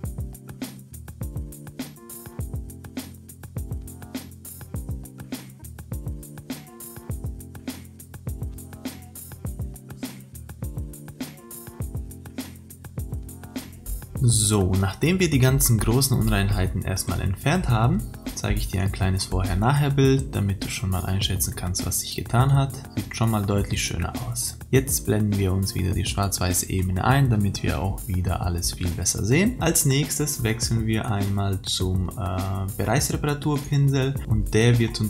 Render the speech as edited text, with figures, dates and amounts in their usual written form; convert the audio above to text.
So, nachdem wir die ganzen großen Unreinheiten erstmal entfernt haben, zeige ich dir ein kleines Vorher-Nachher-Bild, damit du schon mal einschätzen kannst, was sich getan hat. Sieht schon mal deutlich schöner aus. Jetzt blenden wir uns wieder die schwarz-weiße Ebene ein, damit wir auch wieder alles viel besser sehen. Als nächstes wechseln wir einmal zum Bereichsreparaturpinsel und der wird uns